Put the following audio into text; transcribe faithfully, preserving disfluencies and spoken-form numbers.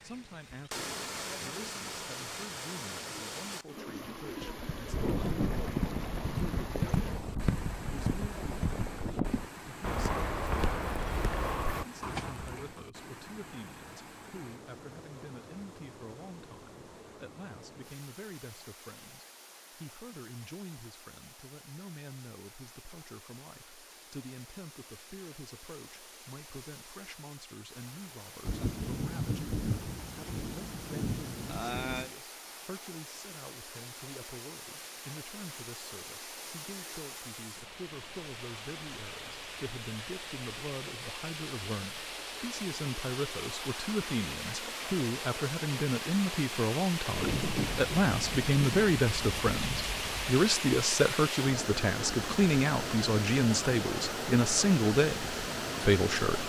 Sometime after, Ulysses had heard rumors of a wonderful tree to purchase, and so he went who, after having been at enmity for a long time, at last became the very best of friends. He further enjoined his friend to let no man know of his departure from life, to the intent that the fear of his approach might prevent fresh monsters and new robbers from ravaging him. Having left uh, Hercules set out with him to the upper world. In return for this service, he gave Philoctetes a quiver full of those deadly arrows that had been dipped in the blood of the Hydra of Lerna. Theseus and Pirithous were two Athenians, who, after having been at enmity for a long time, at last became the very best of friends. Eurystheus set Hercules the task of cleaning out these Augean stables in a single day. Fatal shirt.